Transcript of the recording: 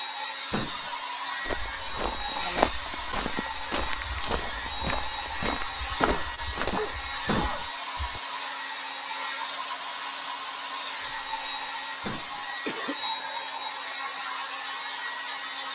(no speech)